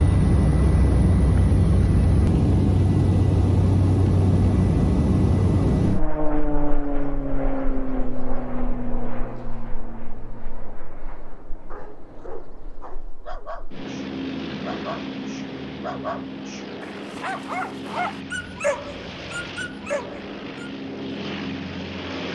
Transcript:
(no speech)